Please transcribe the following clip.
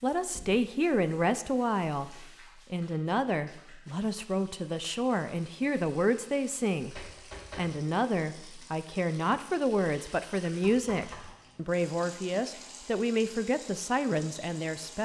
Let us stay here and rest a while. And another, let us row to the shore and hear the words they sing. And another, I care not for the words, but for the music. Brave Orpheus, that we may forget the sirens and their spell.